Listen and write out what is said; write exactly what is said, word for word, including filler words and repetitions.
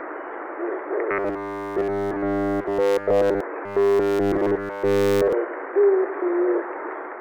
(no speech)